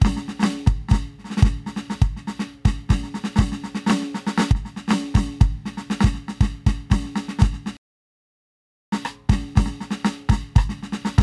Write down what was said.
(no speech)